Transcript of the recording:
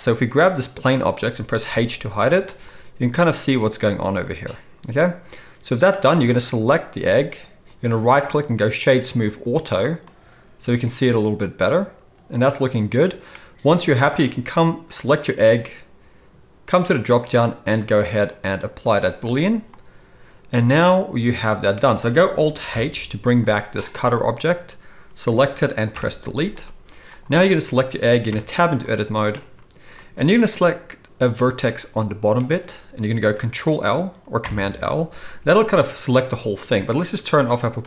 So if we grab this plane object and press H to hide it, you can kind of see what's going on over here, okay? So if that's done, you're gonna select the egg, you're gonna right click and go Shade Smooth Auto, so you can see it a little bit better, and that's looking good. Once you're happy, you can come select your egg, come to the drop down and go ahead and apply that Boolean. And now you have that done. So go Alt H to bring back this cutter object, select it and press delete. Now you're gonna select your egg, you're gonna tab into edit mode, and you're gonna select a vertex on the bottom bit, and you're gonna go Control L or Command L. That'll kind of select the whole thing, but let's just turn off our